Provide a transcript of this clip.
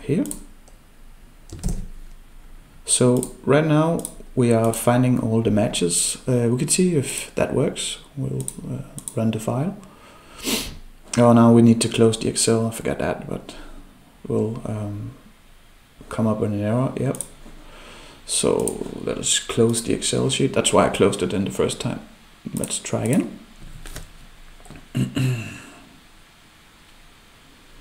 here. So right now we are finding all the matches. We can see if that works. We'll run the file. Oh, now we need to close the Excel. I forgot that, but we'll come up with an error. Yep. So let us close the Excel sheet. That's why I closed it in the first time. Let's try again.